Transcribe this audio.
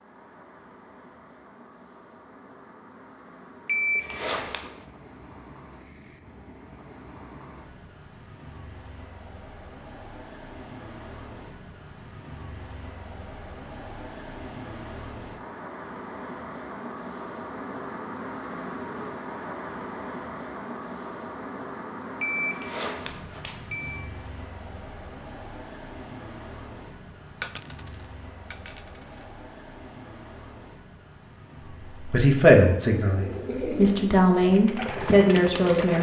But he failed signally. Mr. Dalmain, said Nurse Rosemary.